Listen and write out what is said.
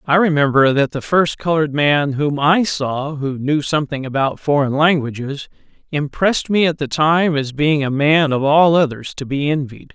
I remember that the first colored man whom I saw who knew something about foreign languages impressed me at the time as being a man of all others to be envied.